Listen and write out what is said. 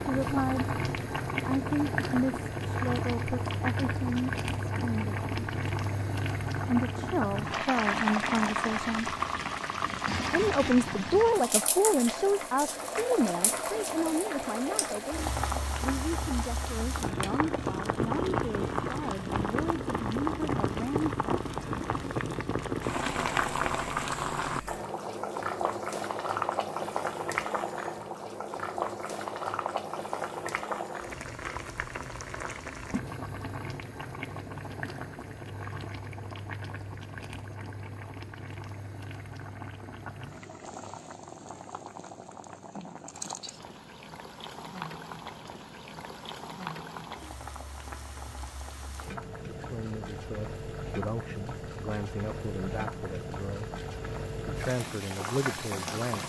He replied, "I think Miss Schlegel puts everything splendidly." And a chill fell on the conversation. Then he opens the door like a fool and shows a female straight in on me with my mouth open. We reach in desperation beyond the fog, non-serious stars and words of the universe are ransacked. With unction, glancing upward and backward as it rose. He transferred an obligatory glance